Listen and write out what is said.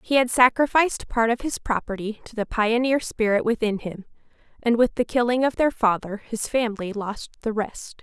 He had sacrificed part of his property to the pioneer spirit within him, and with the killing of their father, his family lost the rest.